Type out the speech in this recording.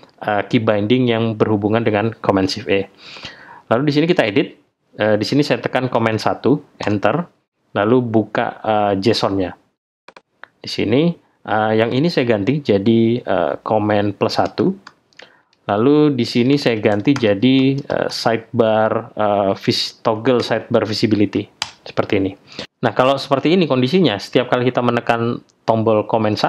key binding yang berhubungan dengan Command Shift E. Lalu di sini kita edit. Di sini saya tekan Command 1, Enter, lalu buka JSON-nya. Di sini yang ini saya ganti jadi Command +1. Lalu di sini saya ganti jadi sidebar toggle sidebar visibility seperti ini. Nah, kalau seperti ini kondisinya, setiap kali kita menekan tombol Command 1,